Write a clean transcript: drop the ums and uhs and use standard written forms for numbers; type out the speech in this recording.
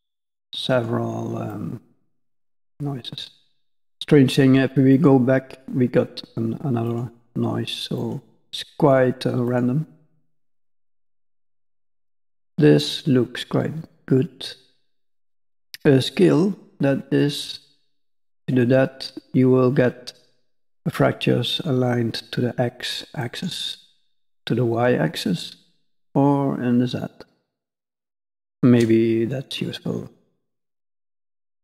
several noises. Strange thing, if we go back, we got another noise, so it's quite random. This looks quite good. A skill that is, to do that, you will get fractures aligned to the x-axis, to the y-axis, or in the z. Maybe that's useful.